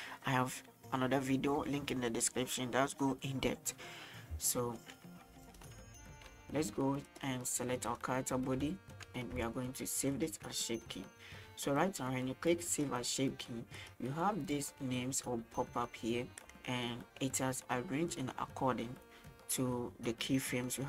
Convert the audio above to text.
I have another video link in the description that's go in depth. So let's go and select our character body, and we are going to save this as shape key. So right now when you click save as shape key, you have these names will pop up here, and it has arranged in according to the keyframes you